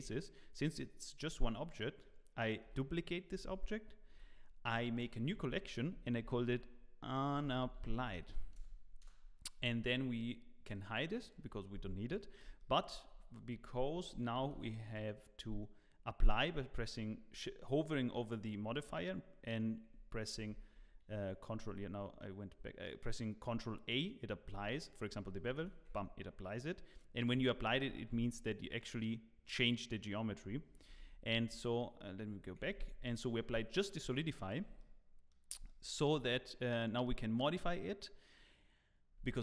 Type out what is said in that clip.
is, since it's just one object, I duplicate this object, I make a new collection, and I called it unapplied. And then we can hide it because we don't need it, but because now we have to apply by pressing hovering over the modifier and pressing Control. Yeah, now I went back. Pressing Control A, it applies. For example, the bevel, bam, it applies it. And when you applied it, it means that you actually change the geometry. And so let me go back. And so we applied just the solidify, so that now we can modify it.